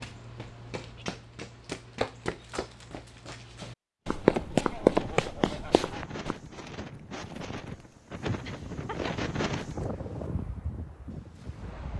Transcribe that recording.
(no speech)